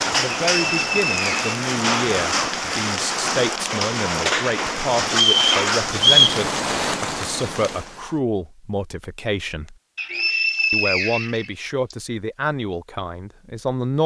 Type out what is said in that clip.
the very beginning of the new year, these statesmen and the great party which they represented had to suffer a cruel mortification. Where one may be sure to see the annual kind is on the